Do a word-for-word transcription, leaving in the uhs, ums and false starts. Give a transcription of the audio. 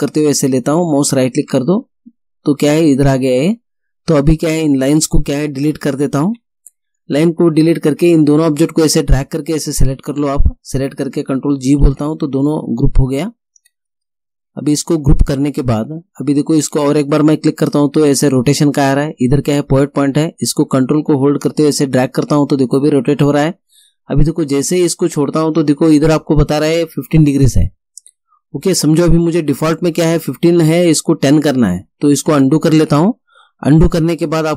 करते हुए ऐसे लेता हूँ, माउस राइट क्लिक कर दो तो क्या है इधर आ गया है। तो अभी क्या है इन लाइंस को क्या है डिलीट कर देता हूँ। लाइन को डिलीट करके इन दोनों ऑब्जेक्ट को ऐसे ड्रैग करके ऐसे सेलेक्ट कर लो आप। सेलेक्ट करके कंट्रोल जी बोलता हूँ तो दोनों ग्रुप हो गया। अभी इसको ग्रुप करने के बाद अभी देखो इसको और एक बार मैं क्लिक करता हूँ तो ऐसे रोटेशन का आ रहा है। इधर क्या है पॉइंट पॉइंट है, इसको कंट्रोल को होल्ड करते हुए ऐसे ड्रैग करता हूँ तो देखो भी रोटेट हो रहा है। अभी देखो जैसे ही इसको छोड़ता हूँ तो देखो इधर आपको बता रहा है फिफ्टीन डिग्रीज है। ओके समझो अभी मुझे डिफॉल्ट में क्या है फिफ्टीन है, इसको टेन करना है तो इसको अंडू कर लेता हूँ। अंडू करने के बाद आप